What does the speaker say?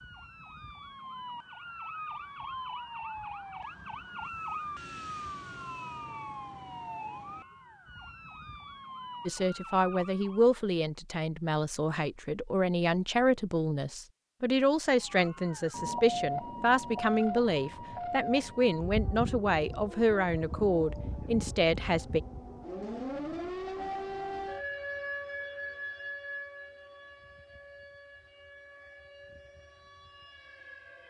To certify whether he willfully entertained malice or hatred or any uncharitableness. But it also strengthens the suspicion, fast becoming belief, that Miss Wynne went not away of her own accord, instead has been